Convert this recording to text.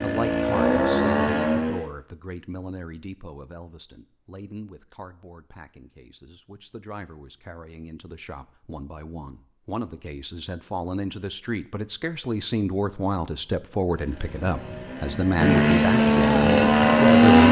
A light cart was standing at the door of the great millinery depot of Elveston, laden with cardboard packing cases, which the driver was carrying into the shop one by one. One of the cases had fallen into the street, but it scarcely seemed worthwhile to step forward and pick it up, as the man would be back again.